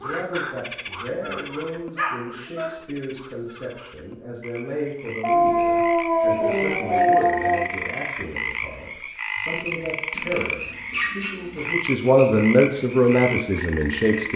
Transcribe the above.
that there arose in Shakespeare's conception, as there may for the reader, and there certainly would in the acting of the part, something like terror, which is one of the notes of romanticism in Shakespeare.